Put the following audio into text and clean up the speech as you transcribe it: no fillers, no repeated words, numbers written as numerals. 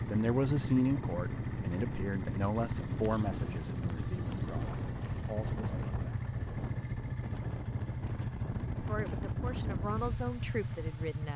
Then there was a scene in court, and it appeared that no less than 4 messages had been received from Broadway, all to the same effect. For it was a portion of Ronald's own troop that had ridden out.